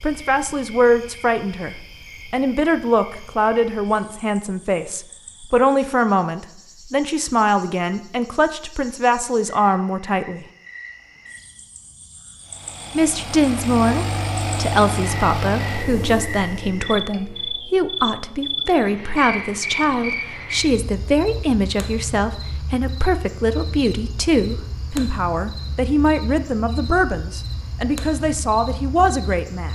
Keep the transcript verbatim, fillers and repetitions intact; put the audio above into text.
Prince Vasili's words frightened her. An embittered look clouded her once handsome face, but only for a moment. Then she smiled again and clutched Prince Vasili's arm more tightly. Mister Dinsmore, to Elsie's papa, who just then came toward them, you ought to be very proud of this child. She is the very image of yourself, and a perfect little beauty, too. In power, that he might rid them of the Bourbons, and because they saw that he was a great man.